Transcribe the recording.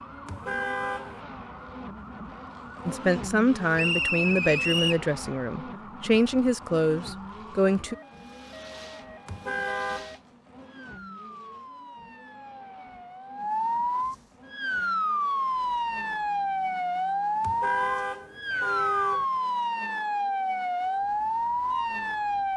and spent some time between the bedroom and the dressing room, changing his clothes, going to